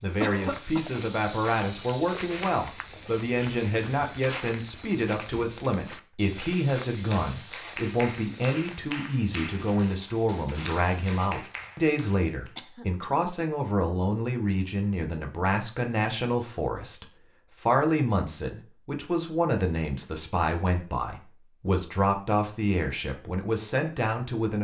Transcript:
The various pieces of apparatus were working well, though the engine had not yet been speeded up to its limit. If he has a gun, it won't be any too easy to go in the storeroom and drag him out. Days later, in crossing over a lonely region near the Nebraska National Forest, Farley Munson, which was one of the names the spy went by, was dropped off the airship when it was sent down to within